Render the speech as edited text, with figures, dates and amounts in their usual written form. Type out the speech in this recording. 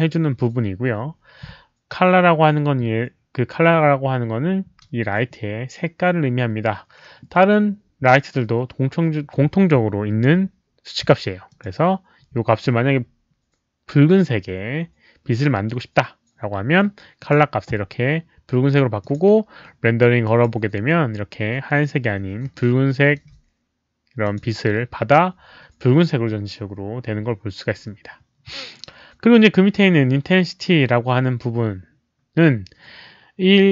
해주는 부분이고요. 컬러라고 하는 건 이 라이트의 색깔을 의미합니다. 다른 라이트들도 공통적으로 있는 수치값이에요. 그래서 이 값을 만약에 붉은색의 빛을 만들고 싶다 라고 하면 컬러 값을 이렇게 붉은색으로 바꾸고 렌더링 걸어보게 되면 이렇게 하얀색이 아닌 붉은색 이런 빛을 받아 붉은색으로 전체적으로 되는 걸 볼 수가 있습니다. 그리고 이제 그 밑에 있는 인텐시티라고 하는 부분은